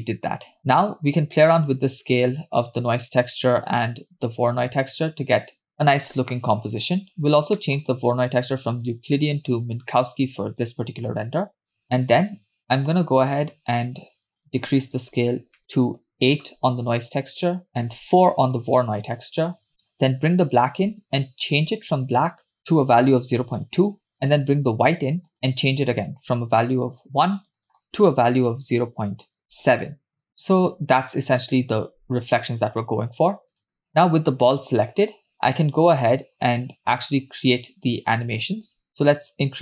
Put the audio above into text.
did that. Now we can play around with the scale of the noise texture and the Voronoi texture to get a nice looking composition. We'll also change the Voronoi texture from Euclidean to Minkowski for this particular render. And then I'm going to go ahead and decrease the scale to 8 on the noise texture and 4 on the Voronoi texture. Then bring the black in and change it from black to a value of 0.2. And then bring the white in and change it again from a value of 1 to a value of 0.7. So that's essentially the reflections that we're going for. Now with the ball selected, I can go ahead and actually create the animations. So let's increase